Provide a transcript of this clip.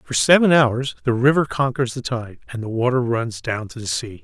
For 7 hours, the river conquers the tide, and the water runs down to the sea.